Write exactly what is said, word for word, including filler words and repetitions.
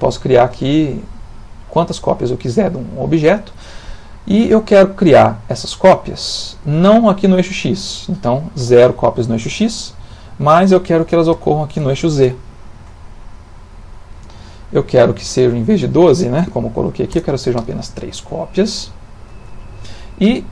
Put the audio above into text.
Posso criar aqui quantas cópias eu quiser de um objeto, e eu quero criar essas cópias não aqui no eixo X, então zero cópias no eixo X, mas eu quero que elas ocorram aqui no eixo Z. Eu quero que sejam, em vez de doze, né, como eu coloquei aqui, eu quero que sejam apenas três cópias. E